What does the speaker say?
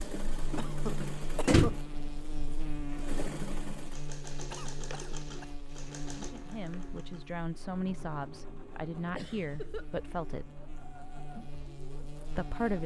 Him, which has drowned so many sobs, I did not hear, but felt it. The part of